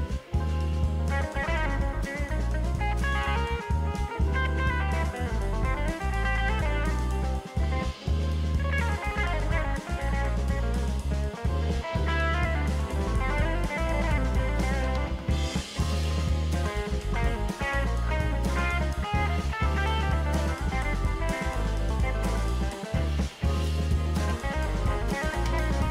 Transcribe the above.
(no speech)